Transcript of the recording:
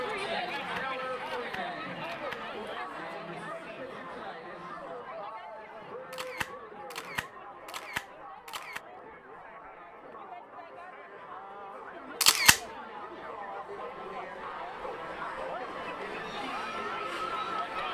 (no speech)